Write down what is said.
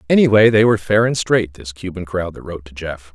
Anyway, they were fair and straight, this Cuban crowd that wrote to Jeff.